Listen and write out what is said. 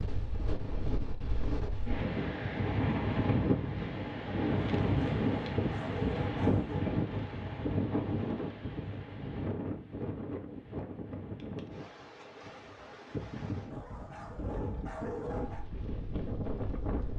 (no speech)